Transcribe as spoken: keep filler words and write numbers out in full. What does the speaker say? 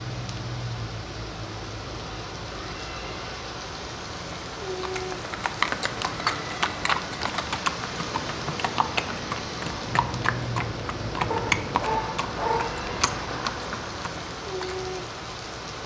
(no speech)